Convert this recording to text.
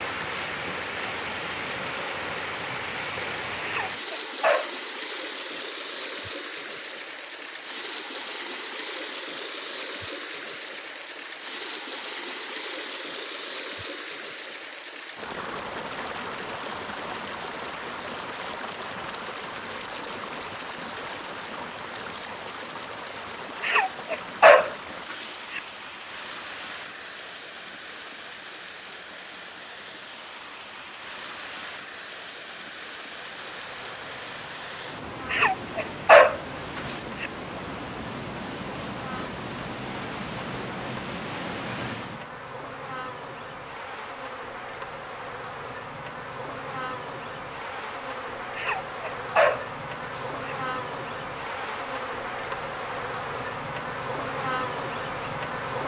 (no speech)